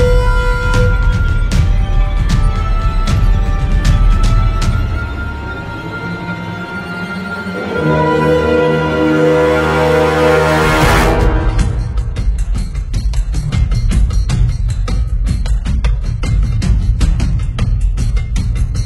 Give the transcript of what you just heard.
(no speech)